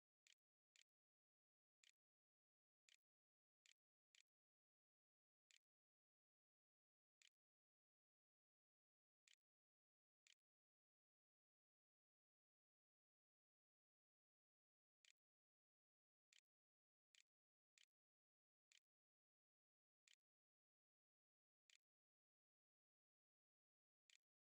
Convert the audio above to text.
(no speech)